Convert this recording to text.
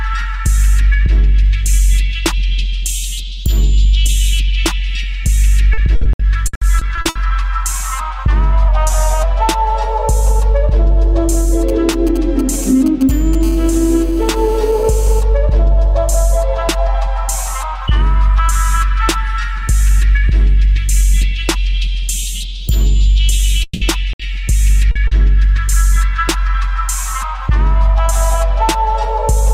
(no speech)